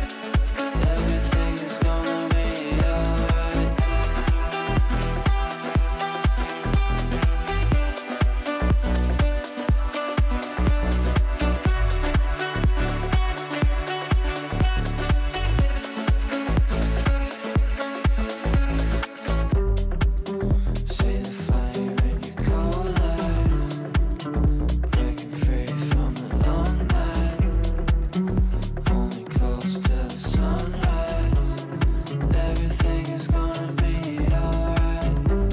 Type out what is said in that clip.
Everything's gonna be alright. Say the fire in your cold eyes, breaking free from the long night. Only close till the sunrise. Everything is gonna be alright.